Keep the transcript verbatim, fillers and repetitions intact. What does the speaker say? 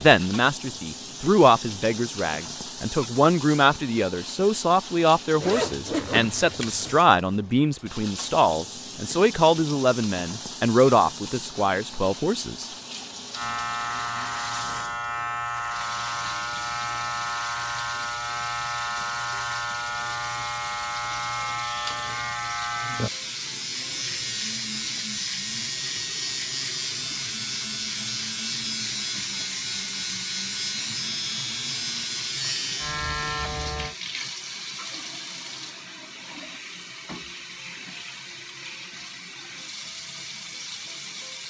Then the master thief threw off his beggar's rags and took one groom after the other so softly off their horses and set them astride on the beams between the stalls, and so he called his eleven men and rode off with the squire's twelve horses.